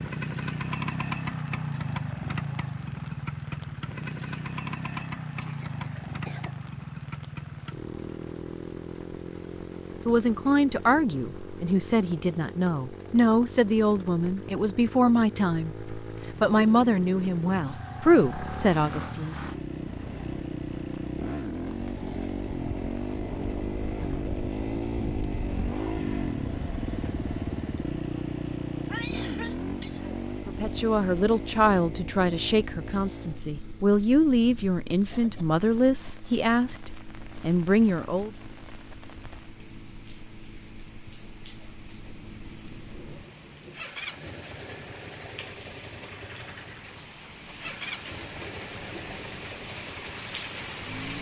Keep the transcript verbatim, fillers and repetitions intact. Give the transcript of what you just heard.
who was inclined to argue, and who said he did not know. "No," said the old woman, "it was before my time, but my mother knew him well." "Prue," said Augustine. Perpetua, her little child, to try to shake her constancy. "Will you leave your infant motherless," he asked, "and bring your old..."